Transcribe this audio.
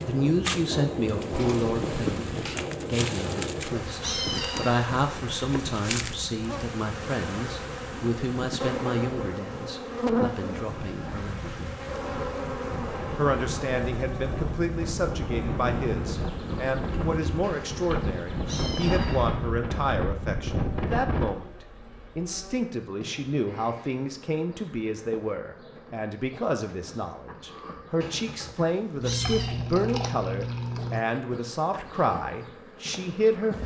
The news you sent me of poor Lord Philip gave me great bliss, but I have for some time perceived that my friends, with whom I spent my younger days, have been dropping irreparably. Her understanding had been completely subjugated by his, and, what is more extraordinary, he had won her entire affection. At that moment, instinctively she knew how things came to be as they were, and because of this knowledge, her cheeks flamed with a swift burning color, and with a soft cry, she hid her